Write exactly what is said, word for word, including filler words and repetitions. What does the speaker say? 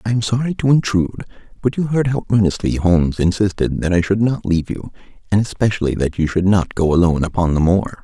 I'm sorry to intrude, but you heard how earnestly Holmes insisted that I should not leave you, and especially that you should not go alone upon the moor.